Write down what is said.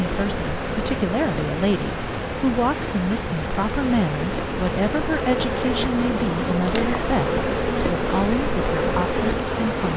person, particularly a lady, who walks in this improper manner, whatever her education may be in other respects, will always appear awkward and clumsy.